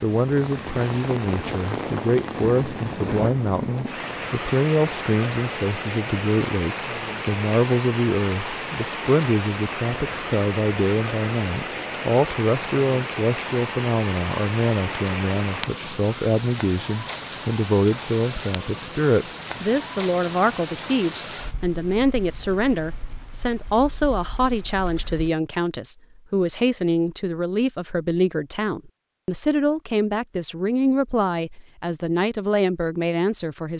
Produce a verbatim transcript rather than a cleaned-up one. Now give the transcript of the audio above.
the wonders of primeval nature, the great forests and sublime mountains, the perennial streams and sources of the great lake, the marvels of the earth, the splendors of the tropic sky by day and by night, all terrestrial and celestial phenomena are manna to a man of such self-abnegation and devoted philanthropic spirit. This the Lord of Arkell besieged, and demanding its surrender, sent also a haughty challenge to the young countess, who was hastening to the relief of her beleaguered town. From the citadel came back this ringing reply, as the Knight of Leyenburg made answer for his